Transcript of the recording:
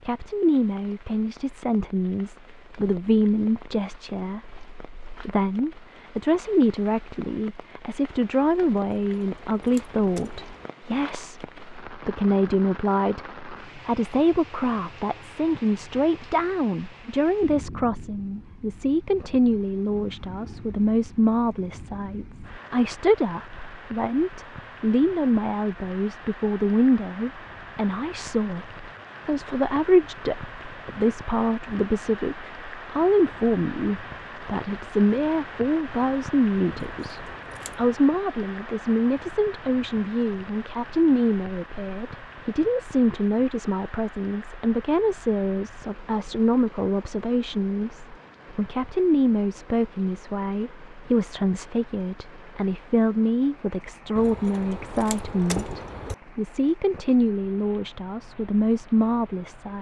Captain Nemo finished his sentence with a vehement gesture. Then, addressing me directly, as if to drive away an ugly thought, "Yes," the Canadian replied, "a disabled craft that's sinking straight down." During this crossing, the sea continually launched us with the most marvellous sights. I stood up, went, leaned on my elbows before the window, and I saw it. As for the average depth of this part of the Pacific, I'll inform you that it's a mere 4,000 meters. I was marvelling at this magnificent ocean view when Captain Nemo appeared. He didn't seem to notice my presence and began a series of astronomical observations. When Captain Nemo spoke in this way, he was transfigured, and he filled me with extraordinary excitement. The sea continually launched us with the most marvellous sights.